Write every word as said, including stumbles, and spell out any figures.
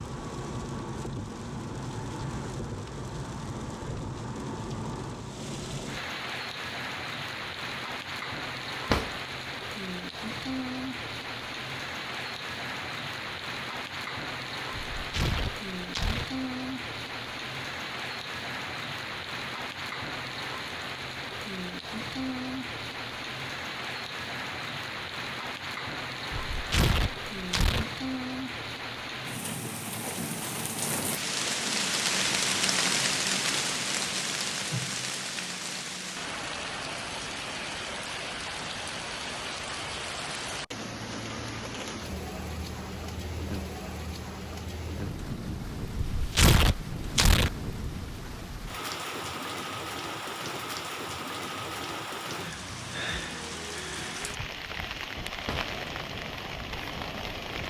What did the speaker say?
(no speech)